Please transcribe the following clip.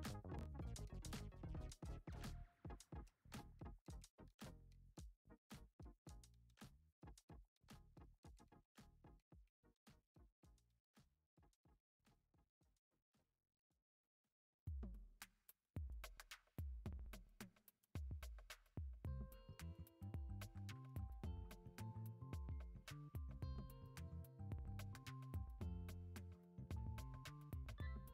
(no speech)